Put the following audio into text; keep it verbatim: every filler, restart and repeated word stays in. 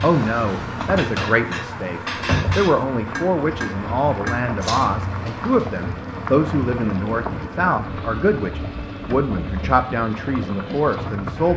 Oh no, that is a great mistake. There were only four witches in all the land of Oz, and two of them, those who live in the north and south, are good witches, woodmen who chop down trees in the forest and sold